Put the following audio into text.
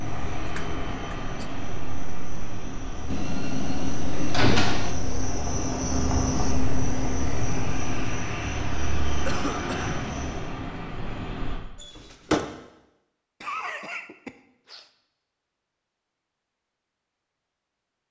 (no speech)